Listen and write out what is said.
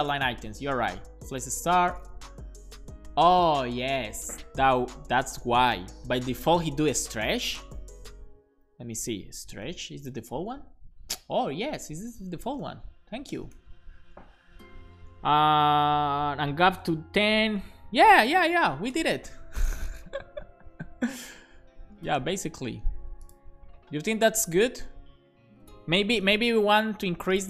line items. You're right. Let's start. Oh yes, that's why. By default, he do a stretch. Let me see. Stretch is the default one. Oh yes, this is the default one. Thank you. And gap to 10. Yeah. We did it. Yeah, basically. Do you think that's good? Maybe we want to increase